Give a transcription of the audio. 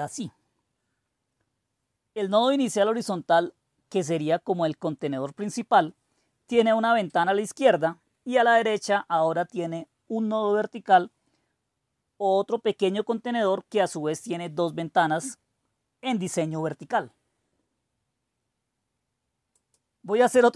así. El nodo inicial horizontal, que sería como el contenedor principal, tiene una ventana a la izquierda y a la derecha ahora tiene un nodo vertical, otro pequeño contenedor que a su vez tiene dos ventanas en diseño vertical. Voy a hacer otro